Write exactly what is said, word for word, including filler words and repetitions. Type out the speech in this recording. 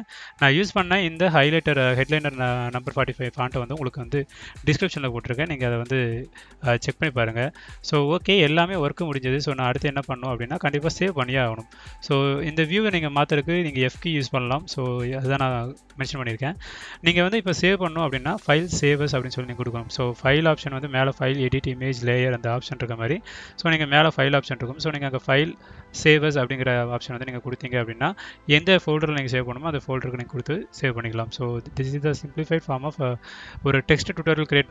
நான் யூஸ் பண்ண இந்த ஹைலைட்டர் ஹெட்லைனர் நம்பர் ஃபார்ட்டி ஃபைவ் ஃபாண்ட்டை வந்து உங்களுக்கு வந்து டிஸ்கிரிப்ஷனில் போட்டிருக்கேன், நீங்கள் அதை வந்து செக் பண்ணி பாருங்கள். ஸோ ஓகே, எல்லாமே ஒர்க்கு முடிஞ்சது. ஸோ நான் அடுத்து என்ன பண்ணணும் அப்படின்னா கண்டிப்பாக சேவ் பண்ணியே ஆகணும். ஸோ இந்த வியூவை நீங்கள் மாற்றுறதுக்கு நீங்கள் எஃப் கீ யூஸ் பண்ணலாம். ஸோ அதுதான் நான் மென்ஷன் பண்ணியிருக்கேன். நீங்கள் வந்து இப்போ சேவ் பண்ணணும் அப்படின்னா ஃபைல் சேவஸ் அப்படின்னு சொல்லி நீங்கள் கொடுக்கணும். ஸோ ஃபைல் ஆப்ஷன் வந்து மேலே ஃபைல் எடிட் இமேஜ் லேயர் அந்த ஆப்ஷன் இருக்க மாதிரி ஸோ நீங்கள் மேலே ஃபைல் ஆப்ஷன் இருக்கும். ஸோ நீங்கள் அங்கே ஃபைல் சேவஸ் அப்படிங்கிற ஆப்ஷன் வந்து நீங்கள் கொடுத்தீங்க அப்படின்னா எந்த ஃபோல்டரில் நீங்கள் சேவ் பண்ணுமோ அந்த ஃபோல்டருக்கு நீங்கள் கொடுத்து சேவ் பண்ணிக்கலாம். So this is the simplified form of ஒரு டெக்ஸ்ட் டுட்டோரியல் கிரியேட்